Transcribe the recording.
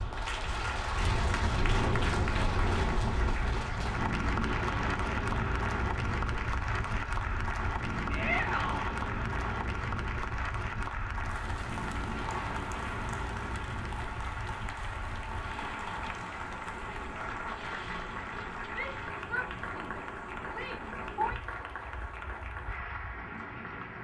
(no speech)